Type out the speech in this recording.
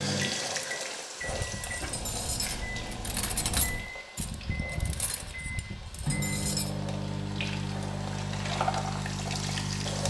(no speech)